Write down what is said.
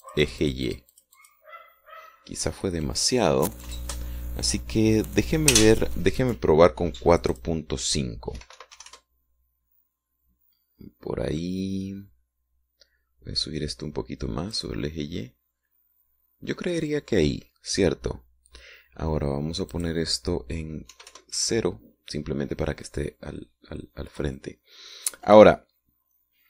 eje Y. Quizá fue demasiado. Así que déjeme probar con 4.5. Por ahí. Voy a subir esto un poquito más sobre el eje Y. Yo creería que ahí, ¿cierto? Ahora vamos a poner esto en 0, simplemente para que esté al frente. Ahora,